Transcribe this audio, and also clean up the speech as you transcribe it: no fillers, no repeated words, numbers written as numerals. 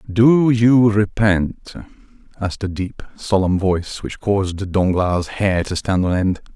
"Do you repent?" asked a deep, solemn voice which caused Danglars' hair to stand on end.